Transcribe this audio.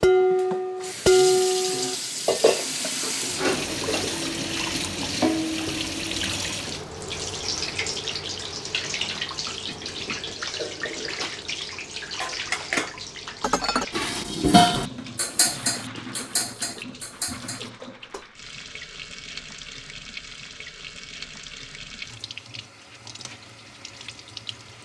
(no speech)